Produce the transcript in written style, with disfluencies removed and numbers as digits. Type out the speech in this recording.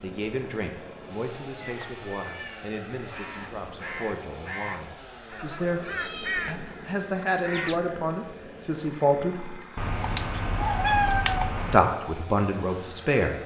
They gave him drink, moistened his face with water, and administered some drops of cordial and wine. Has the hat any blood upon it? Sissy faltered. Stopped with abundant rope to spare,